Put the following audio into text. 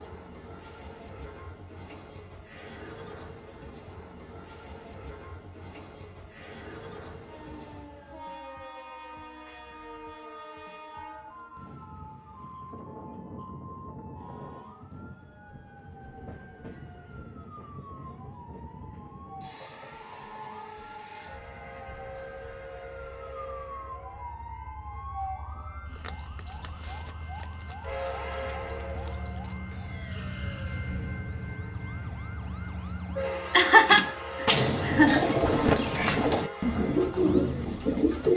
(no speech)